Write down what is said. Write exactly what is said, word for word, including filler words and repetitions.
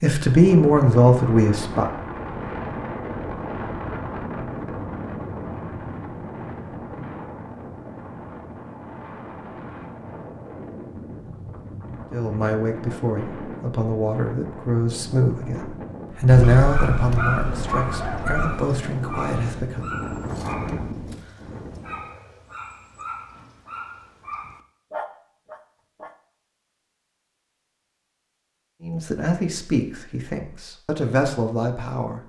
If to be more involved with waves, but still my wake before you, upon the water that grows smooth again. And as an arrow that upon the mark strikes ere the bowstring quiet hath become. Seems that as he speaks, he thinks, such a vessel of thy power,